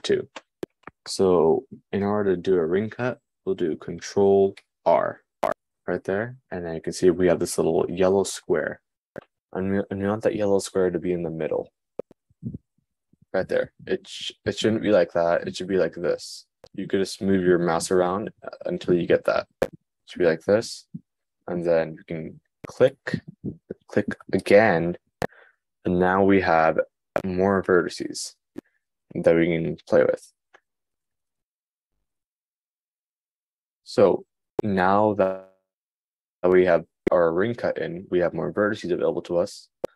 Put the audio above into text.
2. So in order to do a ring cut, we'll do Control R right there. And then you can see we have this little yellow square. And we want that yellow square to be in the middle. Right there. It shouldn't be like that. It should be like this. You could just move your mouse around until you get that. It should be like this. And then you can click again. And now we have more vertices that we can play with. So now that we have our ring cut in, we have more vertices available to us.